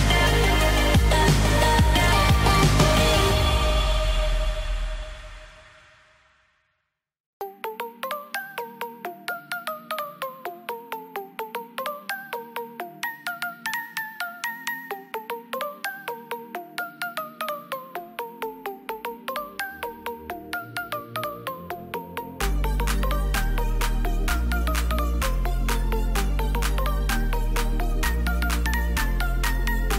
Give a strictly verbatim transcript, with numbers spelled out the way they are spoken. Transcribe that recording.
(no speech)